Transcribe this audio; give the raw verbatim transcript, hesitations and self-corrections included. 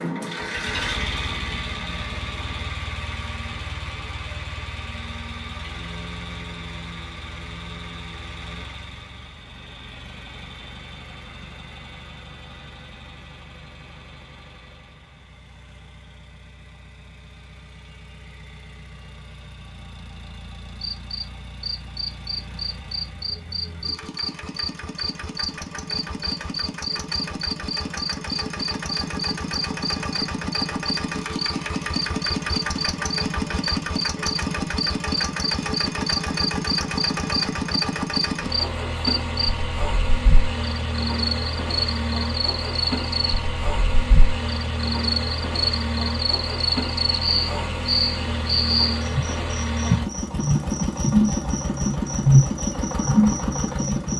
(no speech)